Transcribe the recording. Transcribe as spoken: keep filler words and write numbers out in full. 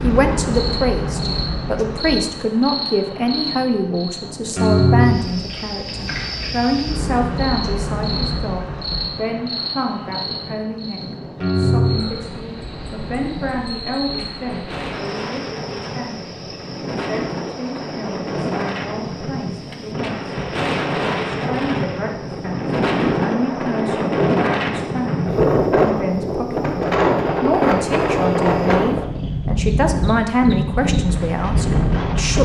He went to the priest, but the priest could not give any holy water to so abandoned a character. Throwing himself down beside his dog, Ben clung about the curly neck, sobbing bitterly. But Ben Brown the elder's dead, so he looked at his family. He said to two elders in an old place at the west. The stranger recognized the only person who was found in Ben's pocket. Normal teacher, I do believe, and she doesn't mind how many questions we ask. Sure.